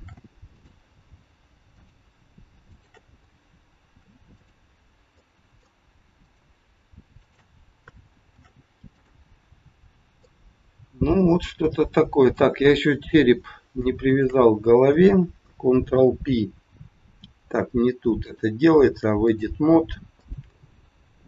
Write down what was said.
Ну вот что-то такое. Так, я еще череп не привязал к голове. Ctrl-P. Так, не тут это делается, а в Edit Mode.